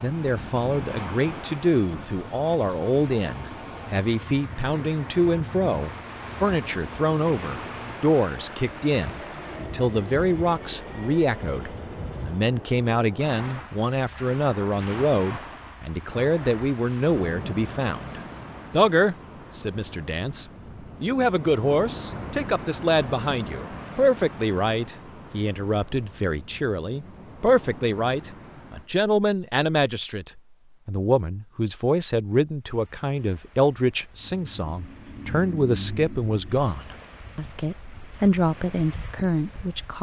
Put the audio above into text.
Then there followed a great to-do through all our old inn, heavy feet pounding to and fro, furniture thrown over, doors kicked in, till the very rocks re-echoed. The men came out again, one after another, on the road, and declared that we were nowhere to be found. "Dogger," said Mr. Dance, "you have a good horse. Take up this lad behind you." "Perfectly right," he interrupted very cheerily. "Perfectly right. A gentleman and a magistrate." And the woman, whose voice had risen to a kind of eldritch sing-song, turned with a skip and was gone. Basket and drop it into the current, which